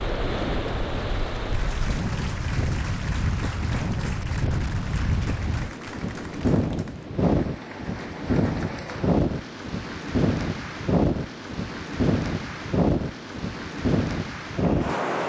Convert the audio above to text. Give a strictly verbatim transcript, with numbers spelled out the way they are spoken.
(no speech)